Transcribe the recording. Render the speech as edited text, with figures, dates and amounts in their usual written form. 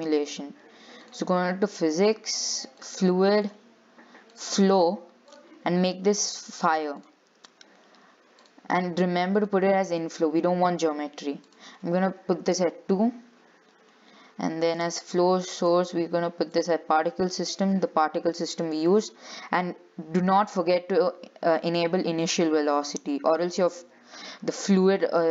simulation. So going to physics, fluid, flow, and make this fire. And remember to put it as inflow. We don't want geometry. I'm going to put this at 2. And then as flow source, we're going to put this at particle system, the particle system we used. And do not forget to enable initial velocity, or else the fluid